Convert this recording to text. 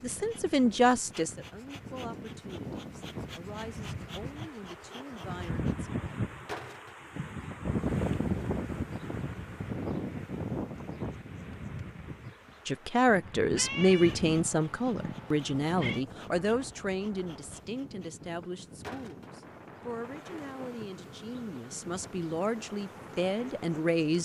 The sense of injustice that unequal opportunities arises only when the two environments your characters may retain some color. Originality are those trained in distinct and established schools. For originality and genius must be largely fed and raised